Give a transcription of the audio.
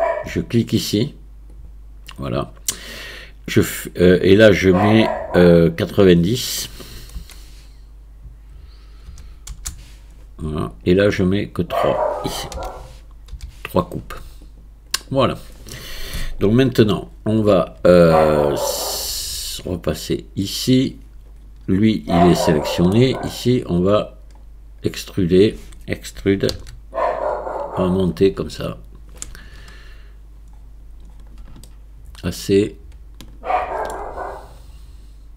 Je clique ici. Voilà. Et là, je mets 90. Voilà. Et là, je mets que 3 ici. 3 coupes. Voilà. Donc maintenant, on va repasser ici. Lui, il est sélectionné. Ici, on va extruder. Extrude. On va monter comme ça. Assez.